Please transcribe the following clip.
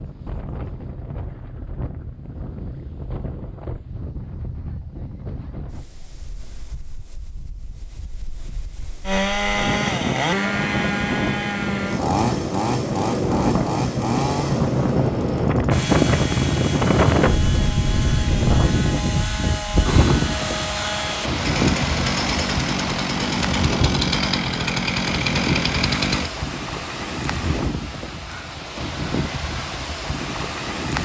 (no speech)